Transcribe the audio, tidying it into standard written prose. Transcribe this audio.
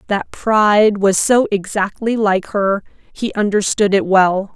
That pride was so exactly like her, he understood it well.